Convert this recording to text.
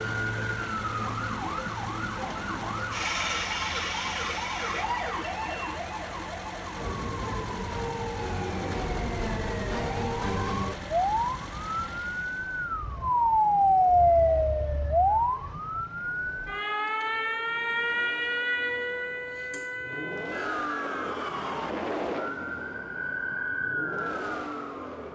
(no speech)